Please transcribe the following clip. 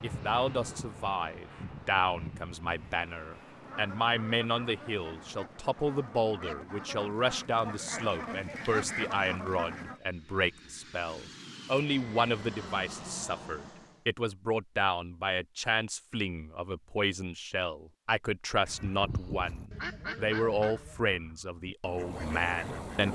If thou dost survive, down comes my banner, and my men on the hill shall topple the boulder which shall rush down the slope and burst the iron rod and break the spell. Only one of the devices suffered. It was brought down by a chance fling of a poisoned shell. I could trust not one. They were all friends of the old man. And